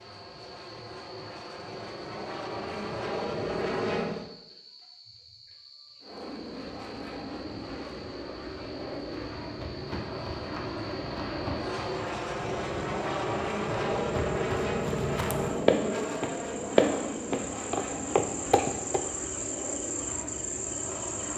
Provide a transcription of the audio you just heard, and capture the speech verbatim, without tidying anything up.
(no speech)